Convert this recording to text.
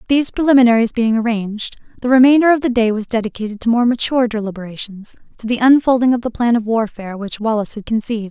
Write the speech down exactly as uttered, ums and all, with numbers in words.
These preliminaries being arranged, the remainder of the day was dedicated to more mature deliberations, to the unfolding of the plan of warfare which Wallace had conceived.